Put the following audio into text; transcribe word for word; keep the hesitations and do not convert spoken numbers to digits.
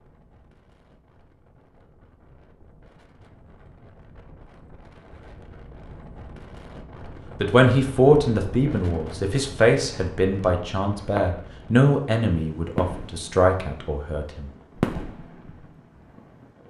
But when he fought in the Theban wars, if his face had been by chance bare, no enemy would offer to strike at or hurt him.